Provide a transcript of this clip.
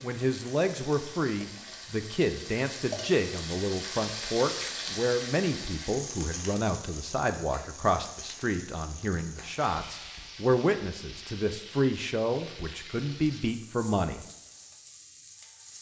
When his legs were free, the kid danced a jig on the little front porch, where many people, who had run out to the sidewalk across the street on hearing the shots, were witnesses to this free show which couldn't be beat for money.